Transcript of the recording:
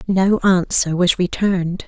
No answer was returned.